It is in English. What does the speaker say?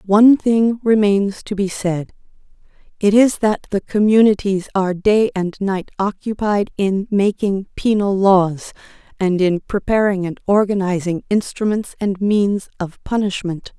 One thing remains to be said. It is that the communities are day and night occupied in making penal laws and in preparing and organizing instruments and means of punishment.